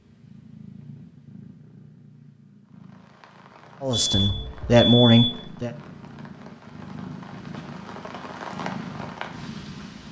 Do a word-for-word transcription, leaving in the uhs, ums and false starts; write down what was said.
Holliston that morning that